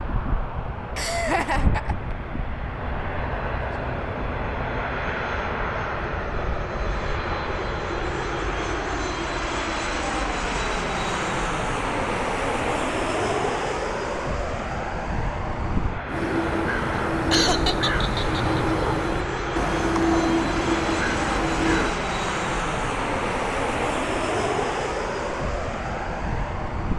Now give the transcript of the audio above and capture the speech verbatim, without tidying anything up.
(no speech)